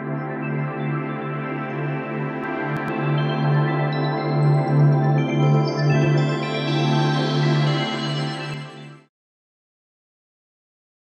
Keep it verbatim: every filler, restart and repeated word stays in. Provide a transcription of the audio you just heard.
(no speech)